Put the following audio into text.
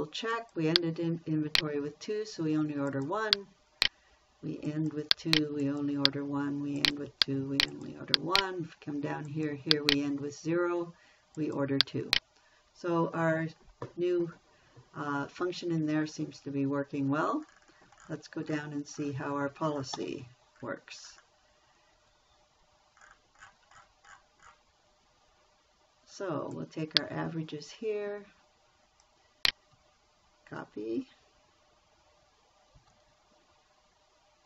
check. We ended inventory with 2, so we only order 1. We end with 2, we only order 1. We end with 2, we only order 1. Come down here, we end with 0, we order 2. So our new function in there seems to be working well. Let's go down and see how our policy works. So we'll take our averages here, copy,